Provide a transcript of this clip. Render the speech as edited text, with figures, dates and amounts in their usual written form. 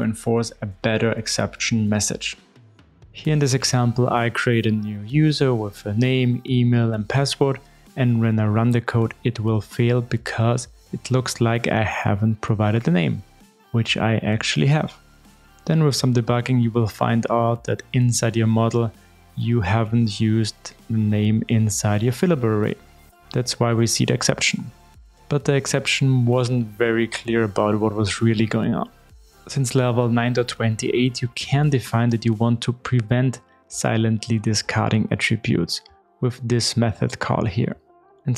enforce a better exception message. Here in this example, I create a new user with a name, email and password, and when I run the code it will fail because it looks like I haven't provided the name, which I actually have. Then with some debugging you will find out that inside your model you haven't used the name inside your fillable array. That's why we see the exception. But the exception wasn't very clear about what was really going on. Since level 9.28 you can define that you want to prevent silently discarding attributes with this method call here. And